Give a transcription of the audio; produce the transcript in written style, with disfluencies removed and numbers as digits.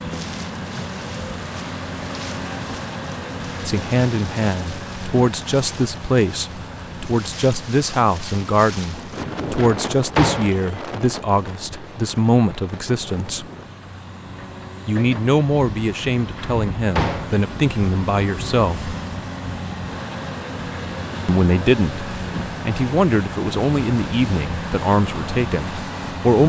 hand in hand, towards just this place, towards just this house and garden, towards just this year, this August, this moment of existence. You need no more be ashamed of telling him than of thinking them by yourself. When they didn't, and he wondered if it was only in the evening that arms were taken, or only